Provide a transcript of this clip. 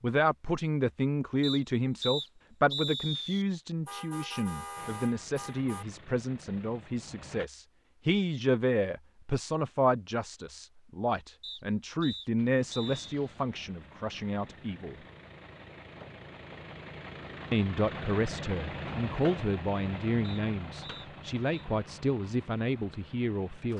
without putting the thing clearly to himself, but with a confused intuition of the necessity of his presence and of his success. He, Javert, personified justice, light, and truth in their celestial function of crushing out evil. Dot caressed her and called her by endearing names. She lay quite still, as if unable to hear or feel